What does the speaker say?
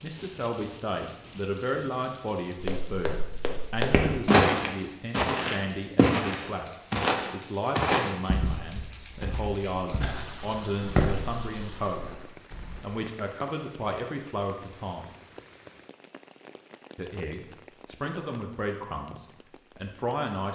Mr. Selby states that a very large body of these birds, annually reserved to the extensive sandy and hilly flats, is live from the mainland and Holy Island onto the Northumbrian coast, and which are covered by every flow of the time. The egg, sprinkle them with breadcrumbs, and fry a nice